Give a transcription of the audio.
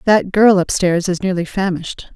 That girl upstairs is nearly famished.